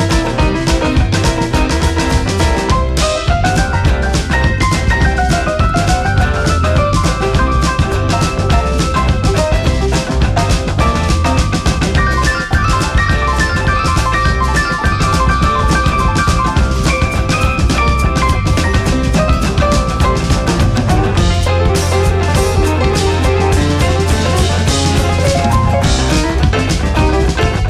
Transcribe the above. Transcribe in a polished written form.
(no speech)